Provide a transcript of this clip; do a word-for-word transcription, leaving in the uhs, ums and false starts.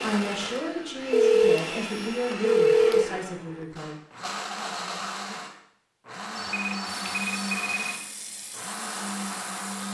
I'm not sure that she is dead, as the E R D decisively replied.